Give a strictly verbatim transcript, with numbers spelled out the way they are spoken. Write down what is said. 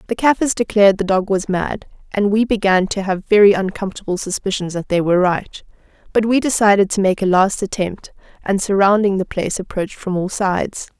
The Kaffirs declared the dog was mad, and we began to have very uncomfortable suspicions that they were right. But we decided to make a last attempt, and surrounding the place approached from all sides.